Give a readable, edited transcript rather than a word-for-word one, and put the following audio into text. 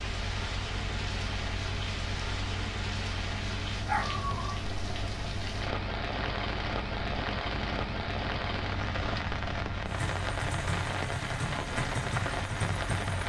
(no speech)